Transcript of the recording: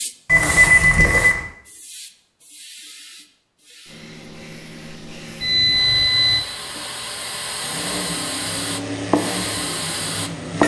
(no speech)